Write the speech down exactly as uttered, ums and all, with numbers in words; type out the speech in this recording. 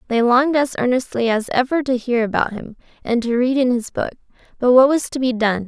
They longed as earnestly as ever to hear about him, and to read in his book. But what was to be done?